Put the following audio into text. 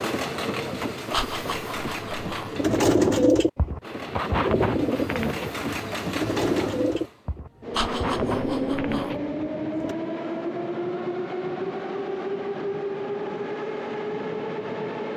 (no speech)